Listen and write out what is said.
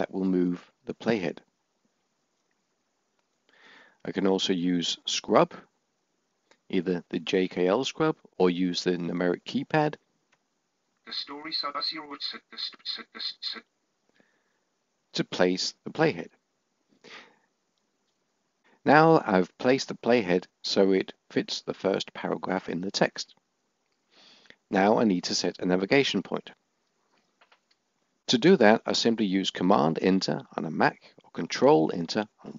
that will move the playhead. I can also use scrub, either the JKL scrub or use the numeric keypad. To place the playhead. Now I've placed the playhead so it fits the first paragraph in the text. Now I need to set a navigation point. To do that, I simply use Command Enter on a Mac or Control Enter on